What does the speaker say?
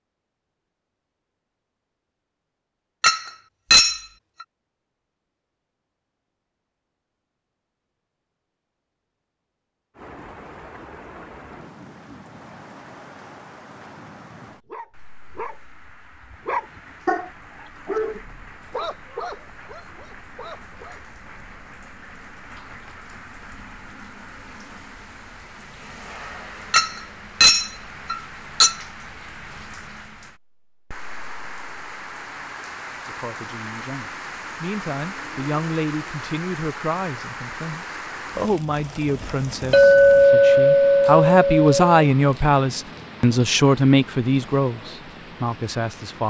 Meantime, the young lady continued her cries and complaints. "Oh, my dear princess," said she, "how happy was I in your palace!" "Are sure to make for these groves?" Malchus asked his father.